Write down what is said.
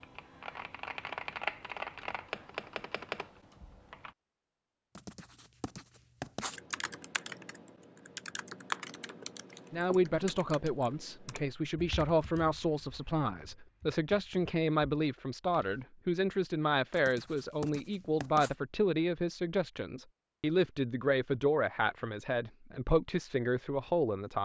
Now we'd better stock up at once, in case we should be shut off from our source of supplies. The suggestion came, I believe, from Stoddard, whose interest in my affairs was only equaled by the fertility of his suggestions. He lifted the gray fedora hat from his head and poked his finger through a hole in the top.